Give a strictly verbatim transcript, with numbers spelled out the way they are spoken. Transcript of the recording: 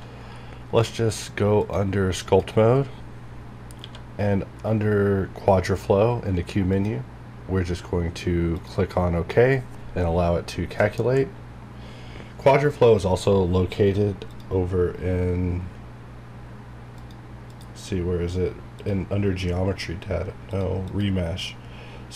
Let's just go under sculpt mode, and under Quadraflow in the Q menu, we're just going to click on OK and allow it to calculate. Quadraflow is also located over in, let's see, where is it? In under geometry data, no, remesh.